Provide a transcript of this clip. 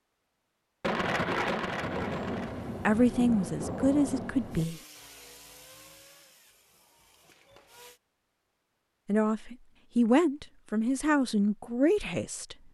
Everything was as good as it could be. And off he went from his house in great haste